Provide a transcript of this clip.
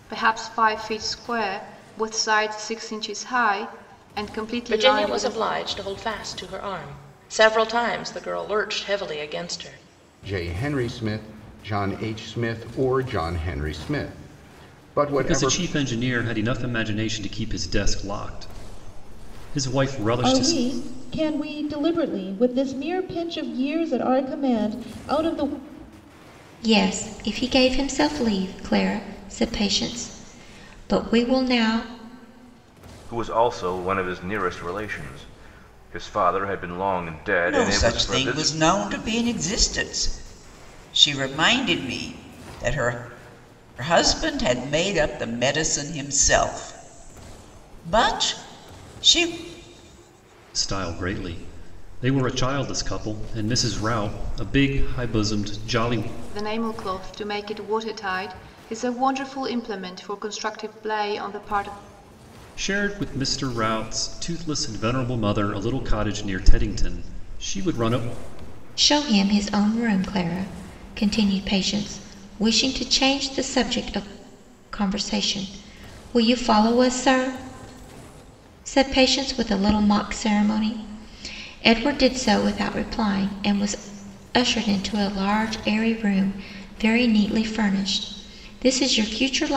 perhaps 5 feet square, with sides 6 inches high, and completely lined. Virginia was obliged to hold fast to her arm. Several times the girl lurched heavily against her. J. Henry Smith, John H. Smith, or John Henry Smith. But whatever... Because the chief engineer had enough imagination to keep his desk locked. His wife relished Can we deliberately, with this mere pinch of years at our command, out of the... Yes, if he gave himself leave, Clara, said Patience. But we will now... Who was also one of his nearest relations. His father had been long dead, and no such thing was known to be in existence. She reminded me that her husband had made up the medicine himself. But she... Style greatly. They were a childless couple, and Mrs. Rout, a big, high-bosomed, jolly... The enamel cloth, to make it watertight, is a wonderful implement for constructive play on the part of... Shared with Mr. Rout's toothless and venerable mother a little cottage near Teddington. She would run up... Show him his own room, Clara, continued Patience, wishing to change the subject of conversation. Will you follow us, sir? Said Patience with a little mock ceremony. Edward did so without replying, and was ushered into a large, airy room, very neatly furnished. This is your future life.